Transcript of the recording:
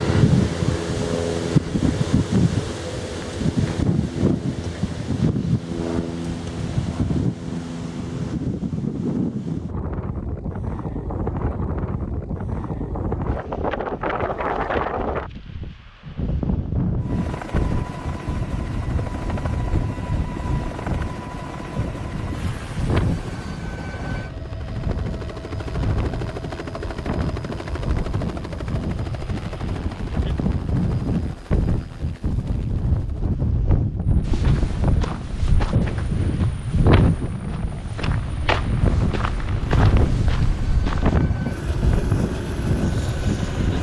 (no speech)